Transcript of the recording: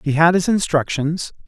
He had his instructions,